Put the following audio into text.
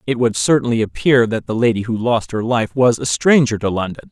it would certainly appear that the lady who lost her life was a stranger to London.